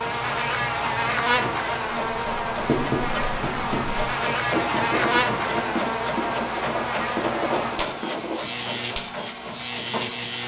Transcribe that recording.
(no speech)